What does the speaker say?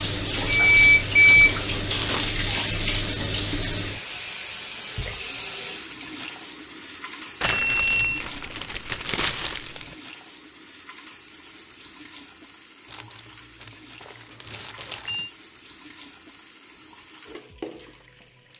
(no speech)